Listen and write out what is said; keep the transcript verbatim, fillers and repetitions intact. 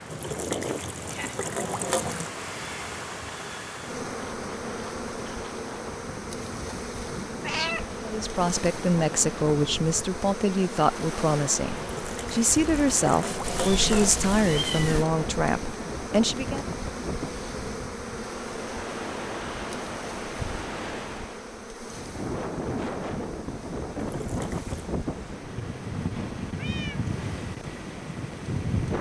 Prospect in Mexico which Mister Pontellier thought were promising. She seated herself, for she was tired from her long tramp, and she began.